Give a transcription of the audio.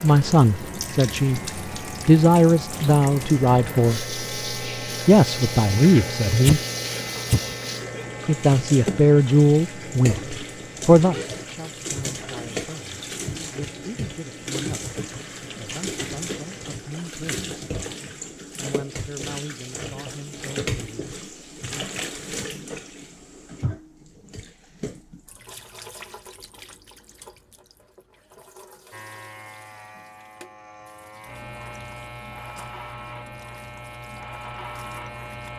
"My son," said she, "desirest thou to ride forth?" "Yes, with thy leave," said he. "If thou see a fair jewel, win it, for thus shalt thou fly first, with each gift to another, of new prince." And when Sir Maleagant saw him so pleased,